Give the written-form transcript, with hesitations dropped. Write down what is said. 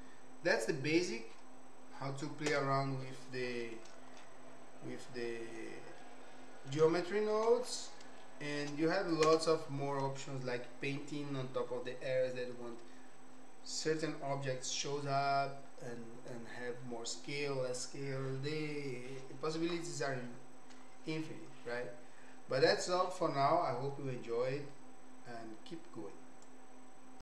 That's the basic how to play around with the geometry nodes, and you have lots of more options like painting on top of the areas that you want certain objects shows up, and have more scale, less scale. The possibilities are infinite, right? But that's all for now. I hope you enjoyed, and keep going.